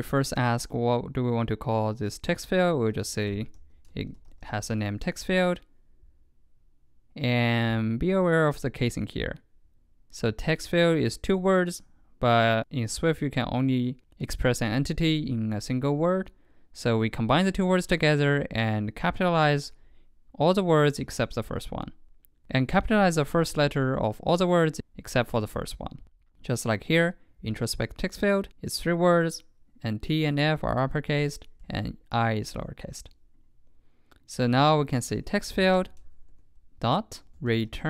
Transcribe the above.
first ask what do we want to call this text field. We'll just say it has a name text field. And be aware of the casing here. So text field is 2 words, but in Swift you can only express an entity in a single word. So we combine the 2 words together and capitalize all the words except the first one. And capitalize the first letter of all the words except for the first one. Just like here, introspect text field is 3 words, and T and F are uppercased, and I is lowercased. So now we can say text field dot return